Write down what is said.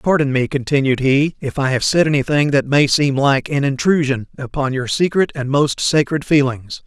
"Pardon me," continued he, "if I have said anything that may seem like an intrusion upon your secret and most sacred feelings.